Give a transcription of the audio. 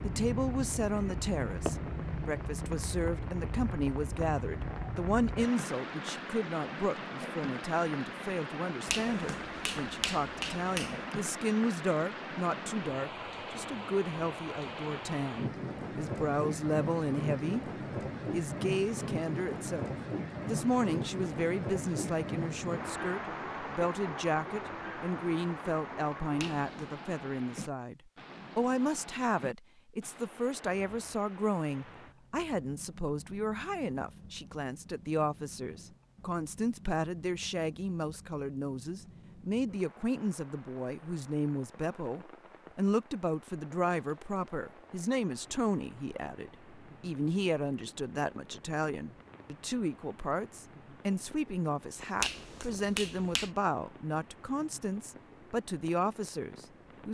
The table was set on the terrace. Breakfast was served and the company was gathered. The one insult which she could not brook was for an Italian to fail to understand her when she talked Italian. His skin was dark, not too dark, just a good, healthy outdoor tan. His brows level and heavy, his gaze candor itself. This morning she was very businesslike in her short skirt, belted jacket, and green felt alpine hat with a feather in the side. "Oh, I must have it. It's the first I ever saw growing. I hadn't supposed we were high enough." She glanced at the officers. Constance patted their shaggy, mouse-colored noses, made the acquaintance of the boy, whose name was Beppo, and looked about for the driver proper. "His name is Tony," he added. Even he had understood that much Italian. The 2 equal parts, and sweeping off his hat, presented them with a bow, not to Constance, but to the officers.